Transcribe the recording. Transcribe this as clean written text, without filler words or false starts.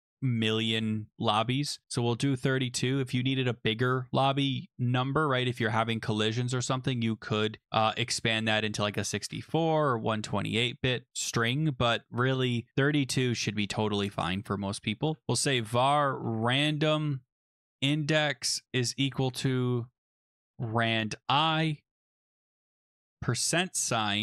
million lobbies. So we'll do 32. If you needed a bigger lobby number, right, if you're having collisions or something, you could expand that into like a 64 or 128-bit string, but really 32 should be totally fine for most people. We'll say var random index is equal to rand I %,